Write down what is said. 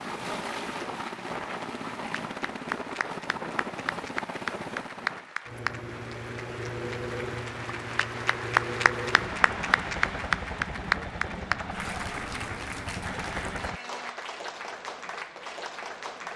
(no speech)